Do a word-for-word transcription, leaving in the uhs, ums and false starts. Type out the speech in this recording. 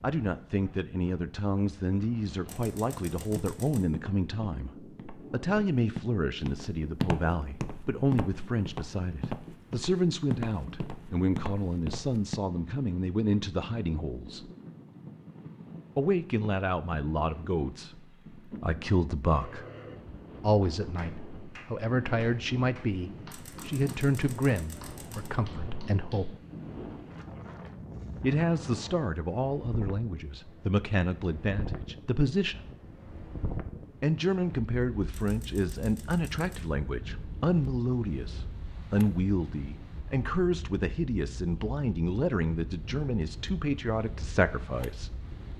I do not think that any other tongues than these are quite likely to hold their own in the coming time. Italian may flourish in the city of the Po Valley, but only with French beside it. The servants went out, and when Connell and his son saw them coming, they went into the hiding holes. Awake and let out my lot of goats. I killed the buck. Always at night, however tired she might be, she had turned to Grim for comfort and hope. It has the start of all other languages, the mechanical advantage, the position. And German compared with French is an unattractive language, unmelodious, unwieldy, and cursed with a hideous and blinding lettering that the German is too patriotic to sacrifice.